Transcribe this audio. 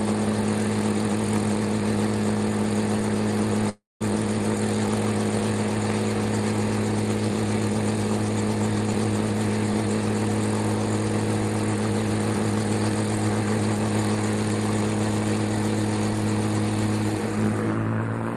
(no speech)